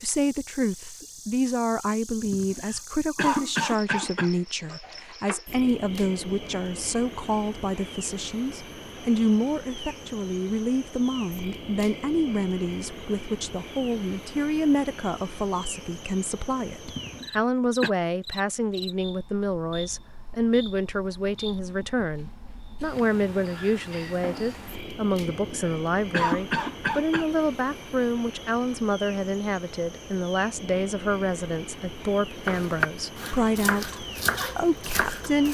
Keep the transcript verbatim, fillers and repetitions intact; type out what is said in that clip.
To say the truth, these are, I believe, as critical discharges of nature as any of those which are so called by the physicians, and do more effectually relieve the mind than any remedies with which the whole materia medica of philosophy can supply it. Alan was away, passing the evening with the Milroys, and Midwinter was waiting his return. Not where Midwinter usually waited, among the books in the library, but in the little back room which Alan's mother had inhabited in the last days of her residence at Thorpe Ambrose. Cried out, "Oh, Captain,